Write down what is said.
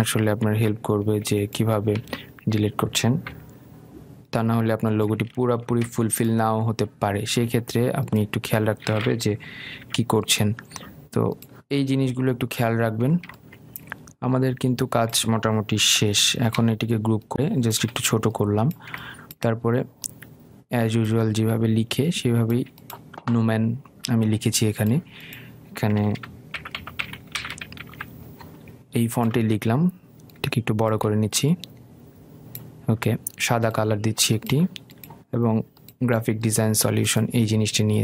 আসলে আপনার হেল্প করবে যে কিভাবে ডিলিট করছেন। তা না হলে আপনার লোগোটি পুরোপুরি ফুলফিল নাও হতে পারে, সেই ক্ষেত্রে আপনি একটু খেয়াল রাখতে হবে যে কি করছেন। তো এই জিনিসগুলো একটু খেয়াল রাখবেন। আমাদের কিন্তু কাজ মোটামুটি শেষ। এখন এটিকে গ্রুপ করে জাস্ট একটু ছোট করলাম, তারপরে অ্যাজ ইউজুয়াল যেভাবে লিখে সেভাবেই নোম্যান আমি লিখেছি। এখানে এই ফন্টে লিখলাম, ঠিক একটু বড় করে নিচ্ছি। ওকে, সাদা কালার দিচ্ছি একটি, এবং গ্রাফিক ডিজাইন সলিউশন এই জিনিসটি নিয়ে